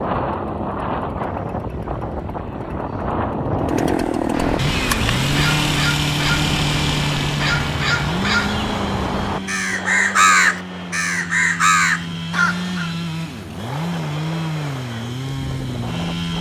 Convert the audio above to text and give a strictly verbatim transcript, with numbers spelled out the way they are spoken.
(no speech)